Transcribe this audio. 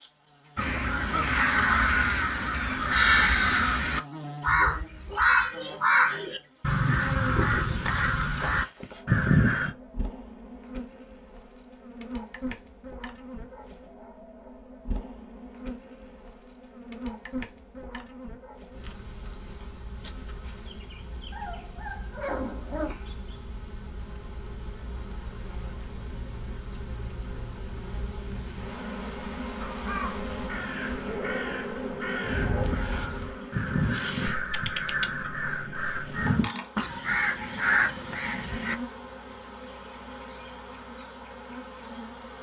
(no speech)